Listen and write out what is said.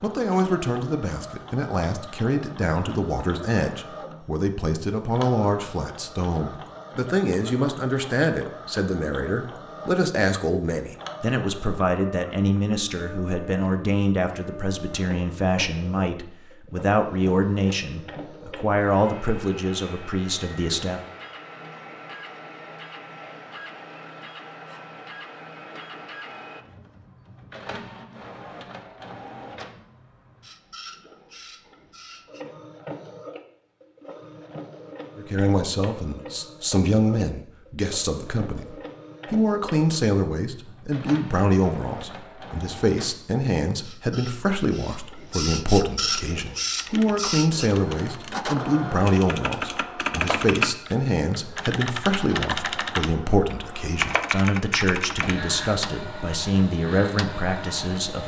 But they always returned to the basket and at last carried it down to the water's edge, where they placed it upon a large flat stone. "The thing is, you must understand it," said the narrator. "Let us ask old Mamie." Then it was provided that any minister who had been ordained after the Presbyterian fashion might, without reordination, acquire all the privileges of a priest of the establishment. Carrying myself and some young men, guests of the company. He wore a clean sailor waist and blue brownie overalls, and his face and hands had been freshly washed for the important occasion. He wore a clean sailor waist and blue brownie overalls, and his face and hands had been freshly washed for the important occasion. Son of the church to be disgusted by seeing the irreverent practices of